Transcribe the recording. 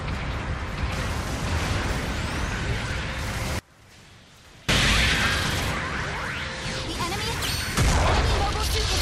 (no speech)